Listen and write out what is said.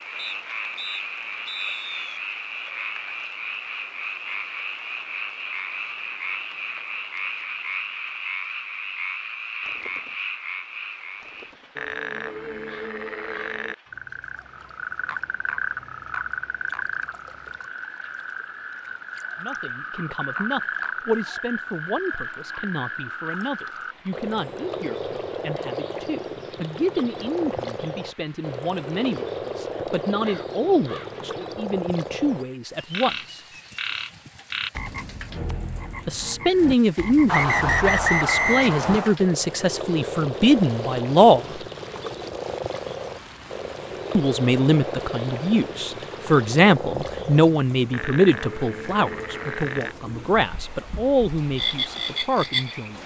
Nothing can come of nothing. What is spent for one purpose cannot be for another. You cannot eat your cake and have it too. A given income can be spent in one of many ways, but not in all ways, or even in two ways at once. The spending of income for dress and display has never been successfully forbidden by law. Rules may limit the kind of use. For example, no one may be permitted to pull flowers or to walk on the grass, but all who make use of the park enjoy